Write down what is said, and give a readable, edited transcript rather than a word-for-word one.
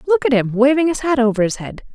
Look at him, waving his hat over his head.